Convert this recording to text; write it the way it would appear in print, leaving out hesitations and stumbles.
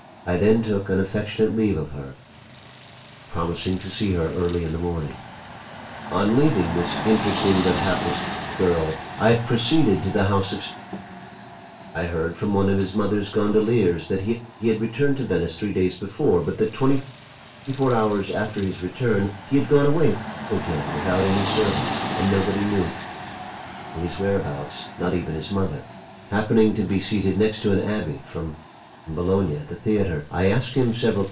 I then took an affectionate leave of her, promising to see her early in the morning. On leaving this interesting but hapless girl, I proceeded to the house of... I heard from one of his mother's gondoliers that he had returned to Venice 3 days before, but that 24 hours after his return, he had gone away again without any servant, and nobody knew his whereabouts, not even his mother. Happening to be seated next to an abbé from Bologna at the theater, I asked him several